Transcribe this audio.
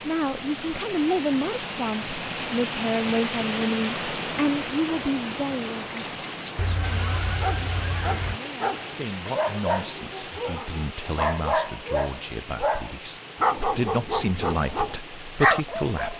Now you can come and live in my swamp." Miss Heron went on warmly, "and you will be very welcome, especially if you know." "Then what nonsense have you been telling Master George about police?" Ralph did not seem to like it, but he collapsed.